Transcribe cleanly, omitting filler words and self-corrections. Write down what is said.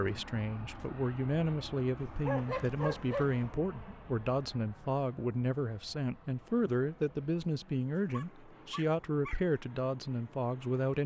very strange, but were unanimously of opinion that it must be very important, or Dodson and Fogg would never have sent, and further, that the business being urgent, she ought to repair to Dodson and Fogg's without